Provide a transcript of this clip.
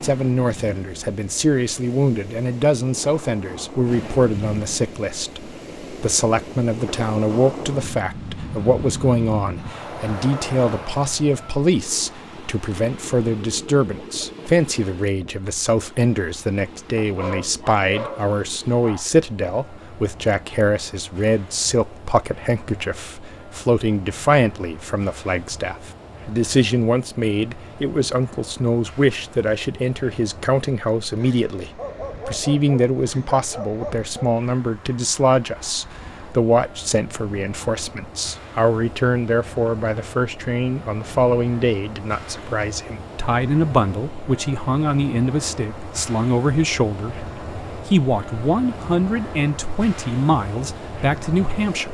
7 North Enders had been seriously wounded, and a dozen South Enders were reported on the sick list. The selectmen of the town awoke to the fact of what was going on and detailed a posse of police to prevent further disturbance. Fancy the rage of the South Enders the next day when they spied our snowy citadel with Jack Harris's red silk pocket handkerchief floating defiantly from the flagstaff. The decision once made, it was Uncle Snow's wish that I should enter his counting house immediately. Perceiving that it was impossible with their small number to dislodge us, the watch sent for reinforcements. Our return, therefore, by the first train on the following day did not surprise him. Tied in a bundle, which he hung on the end of a stick, slung over his shoulder, he walked 120 miles back to New Hampshire.